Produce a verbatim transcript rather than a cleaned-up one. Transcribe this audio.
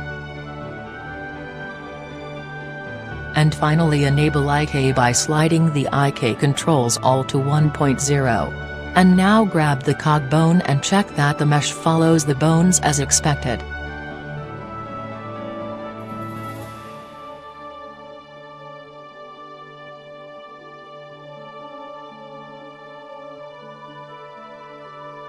And finally enable I K by sliding the I K controls all to one point zero. And now grab the cog bone and check that the mesh follows the bones as expected.